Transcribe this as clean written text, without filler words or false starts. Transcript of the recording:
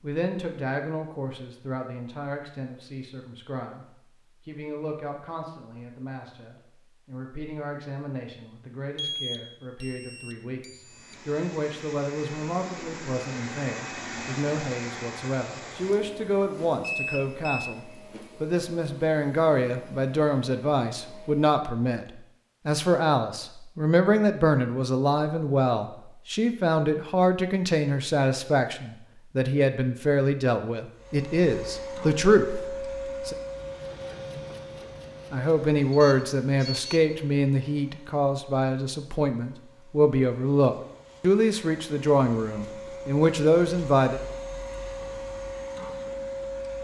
We then took diagonal courses throughout the entire extent of C circumscribed, keeping a lookout constantly at the masthead, and repeating our examination with the greatest care for a period of 3 weeks, during which the weather was remarkably pleasant and fair, with no haze whatsoever. She wished to go at once to Cove Castle, but this Miss Berengaria, by Durham's advice, would not permit. As for Alice, remembering that Bernard was alive and well, she found it hard to contain her satisfaction that he had been fairly dealt with. It is the truth. I hope any words that may have escaped me in the heat caused by a disappointment will be overlooked. Julius reached the drawing room, in which those invited